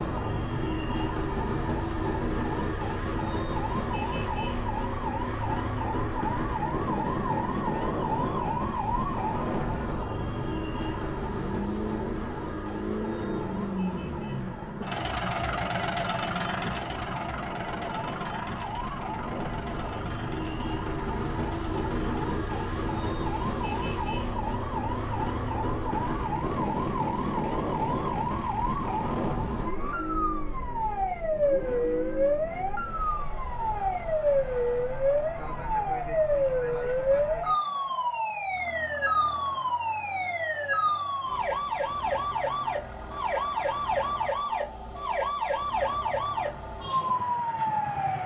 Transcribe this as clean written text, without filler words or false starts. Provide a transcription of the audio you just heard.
(no speech)